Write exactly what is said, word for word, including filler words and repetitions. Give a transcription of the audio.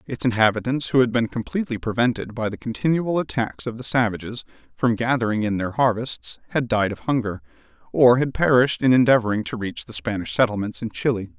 its inhabitants, who had been completely prevented by the continual attacks of the savages from gathering in their harvests, had died of hunger, or had perished in endeavoring to reach the Spanish settlements in Chile.